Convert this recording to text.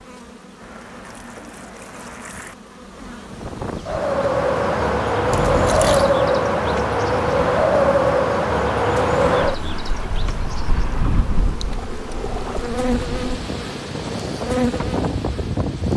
(no speech)